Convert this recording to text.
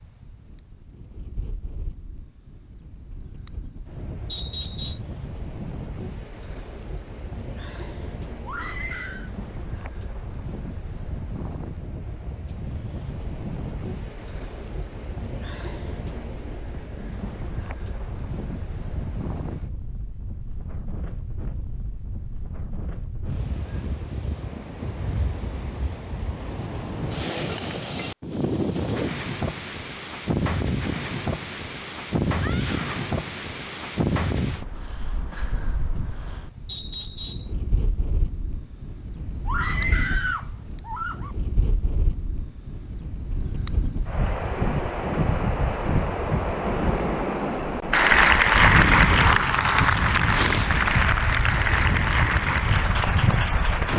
(no speech)